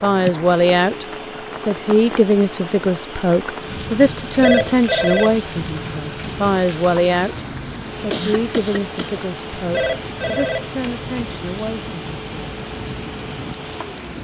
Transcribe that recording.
"Fire's welly out," said he, giving it a vigorous poke, as if to turn attention away from himself. "Fire's welly out," said he, giving it a vigorous poke, as if to turn attention away from himself.